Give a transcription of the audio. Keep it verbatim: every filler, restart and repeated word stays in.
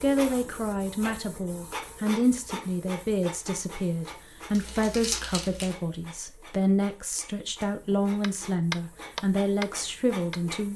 Together they cried Matabor, and instantly their beards disappeared, and feathers covered their bodies. Their necks stretched out long and slender, and their legs shriveled into